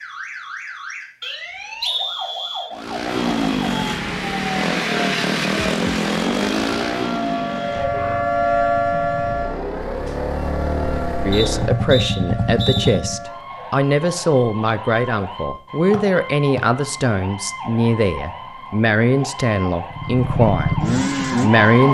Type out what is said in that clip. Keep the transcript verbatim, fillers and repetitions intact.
Oppression at the chest. I never saw my great uncle. Were there any other stones near there? Marion Stanlock inquired. Marion